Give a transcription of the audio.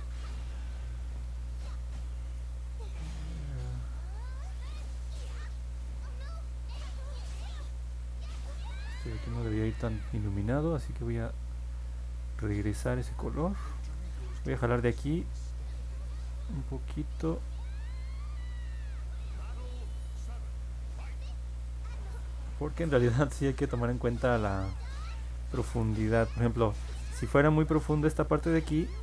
Este de aquí no debería ir tan iluminado, así que voy a regresar ese color. Voy a jalar de aquí un poquito. Porque en realidad sí hay que tomar en cuenta la profundidad. Por ejemplo, si fuera muy profundo esta parte de aquí,